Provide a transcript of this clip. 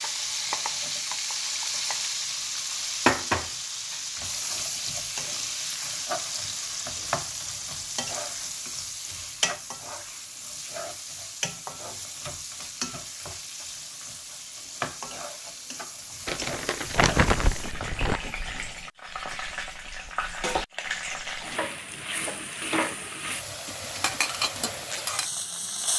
(no speech)